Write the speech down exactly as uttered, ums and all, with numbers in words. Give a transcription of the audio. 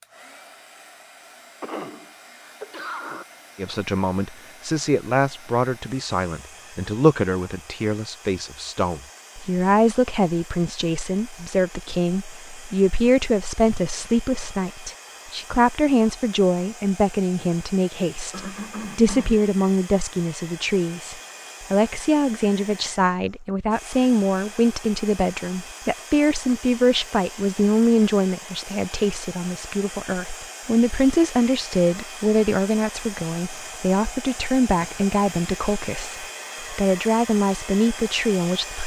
Of such a moment, Sissy at last brought her to be silent, and to look at her with a tearless face of stone. "Your eyes look heavy, Prince Jason," observed the king. "You appear to have spent a sleepless night." She clapped her hands for joy, and beckoning him to make haste, disappeared among the duskiness of the trees. Alexey Alexandrovitch sighed, and without saying more, went into the bedroom. That fierce and feverish fight was the only enjoyment which they had tasted on this beautiful earth. When the princes understood whither the Argonauts were going, they offered to turn back and guide them to Colchis. That a dragon lies beneath the tree on which the